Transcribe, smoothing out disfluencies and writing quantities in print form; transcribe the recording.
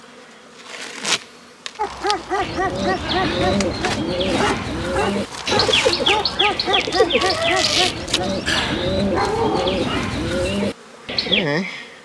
Okay.